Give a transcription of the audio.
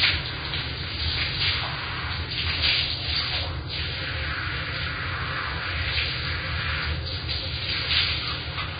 (no speech)